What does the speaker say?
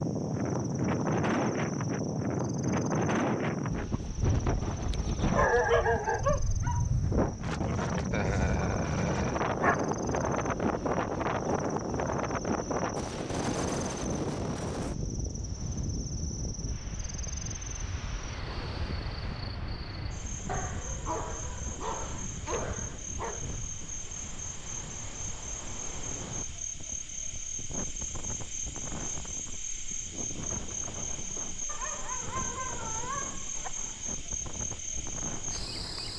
(no speech)